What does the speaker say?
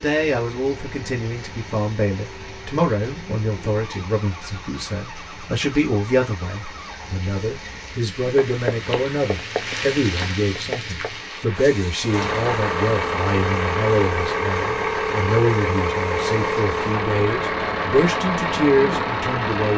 Today I was all for continuing to be farm bailiff. Tomorrow, on the authority of Robinson Crusoe, I should be all the other way. Another, his brother Domenico another. Everyone gave something. The beggar, seeing all that wealth lying in the hollow of his hand, and knowing that he was now safe for a few days, burst into tears and turned away